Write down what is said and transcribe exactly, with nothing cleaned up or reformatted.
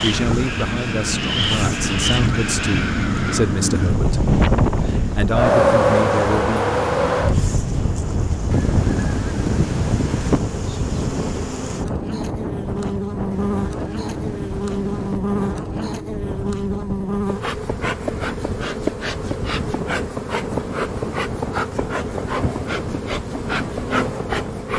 We shall leave behind us strong hearts and sound heads too, said Mister Herbert. And I bethink me there will be...